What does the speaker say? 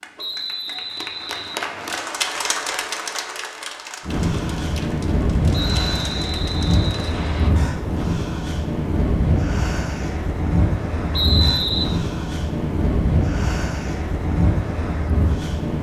(no speech)